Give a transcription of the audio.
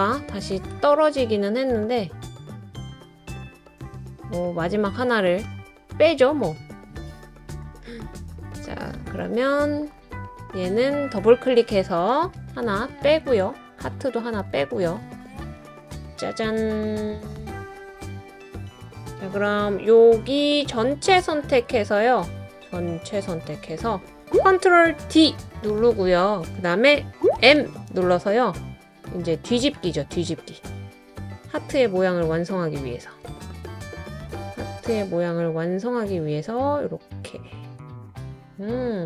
다시 떨어지기는 했는데 마지막 하나를 빼죠 뭐. 자, 그러면 얘는 더블 클릭해서 하나 빼고요. 하트도 하나 빼고요. 짜잔. 자, 그럼 여기 전체 선택해서요. 전체 선택해서 컨트롤 D 누르고요. 그 다음에 M 눌러서요. 이제 뒤집기죠. 뒤집기. 하트의 모양을 완성하기 위해서. 하트의 모양을 완성하기 위해서 이렇게.